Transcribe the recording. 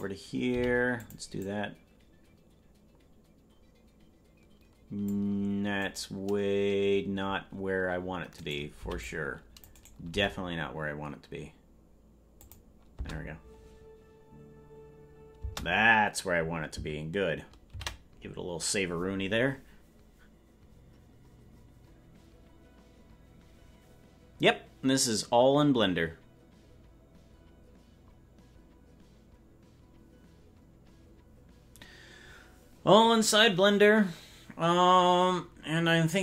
Over to here. Let's do that. That's way not where I want it to be, for sure. Definitely not where I want it to be. There we go. That's where I want it to be. Good. Give it a little save-a-rooney there. Yep, this is all in Blender. All inside Blender. And I'm thinking